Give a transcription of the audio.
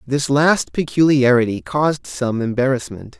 This last peculiarity caused some embarrassment.